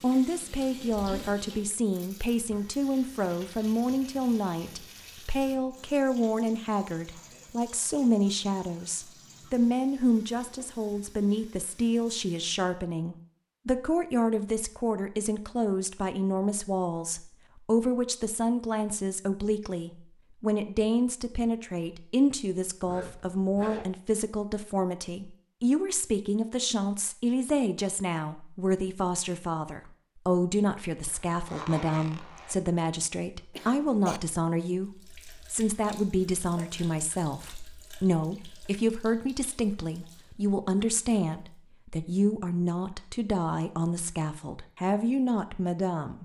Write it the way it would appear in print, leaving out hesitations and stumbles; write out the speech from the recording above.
On this paved yard are to be seen, pacing to and fro from morning till night, pale, careworn, and haggard, like so many shadows, the men whom justice holds beneath the steel she is sharpening. The courtyard of this quarter is enclosed by enormous walls, over which the sun glances obliquely, when it deigns to penetrate into this gulf of moral and physical deformity. You were speaking of the Champs-Élysées just now, worthy foster father. Oh, do not fear the scaffold, madame, said the magistrate. I will not dishonor you, since that would be dishonor to myself. No, if you have heard me distinctly, you will understand that you are not to die on the scaffold. Have you not, madame?